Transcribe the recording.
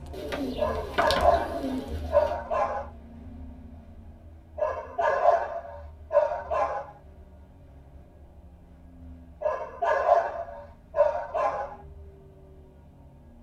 (no speech)